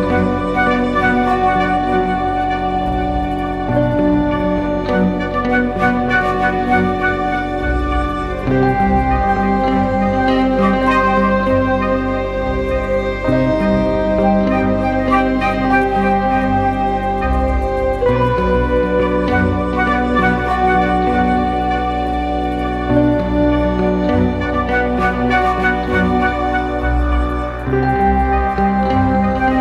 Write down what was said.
(no speech)